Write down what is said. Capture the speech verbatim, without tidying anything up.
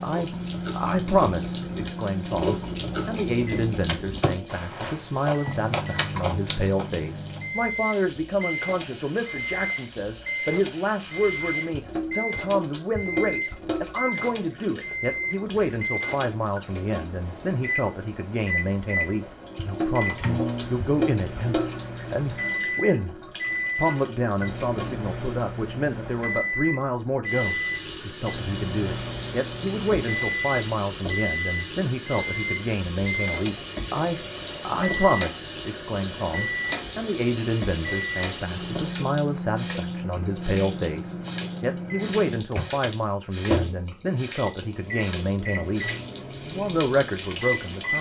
"I I promise!" exclaimed Tom, and the aged inventor sank back with a smile of satisfaction on his pale face. "My father has become unconscious, so Mister Jackson says, but his last words were to me, 'Tell Tom to win the race,' and I'm going to do it." Yet he would wait until five miles from the end, and then he felt that he could gain and maintain a lead. "Now promise me you'll go in it and and win." Tom looked down and saw the signal put up, which meant that there were but three miles more to go. He felt that he could do it. Yet he would wait until five miles from the end, and then he felt that he could gain and maintain a lead. I, I promise!" exclaimed Tom, and the aged inventor sank back with a smile of satisfaction on his pale face. Yet he would wait until five miles from the end, and then he felt that he could gain and maintain a lead. While no records were broken, the crowd